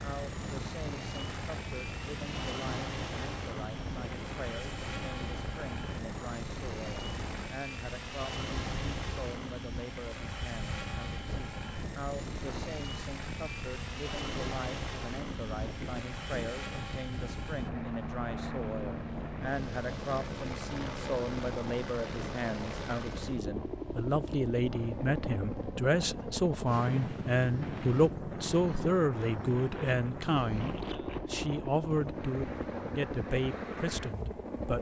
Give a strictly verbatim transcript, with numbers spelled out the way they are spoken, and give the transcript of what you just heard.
how the same sends comfort even to life and afterlife by his prayers, and the strength in a dry soil, and at a crop indeed sown by the labor of his hands out of season, how the same sends comfort even to life and afterlife by his prayers, and the strength in a dry soil, and at a crop from seed sown by the labor of his hands out of season. A lovely lady met him, dressed so fine, and who looked so thoroughly good and kind. She offered to get the babe christened, but